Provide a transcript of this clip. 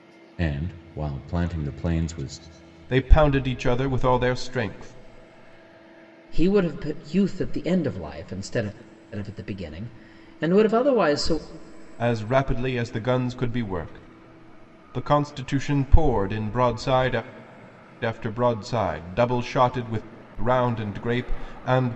and, while planting the plains they pounded each other with all their strength. He would have put youth at the end of life instead of at the beginning, and would have otherwise so... As rapidly as the guns could be worked, the Constitution poured in broadside after broadside, double-shotted with round and grape, and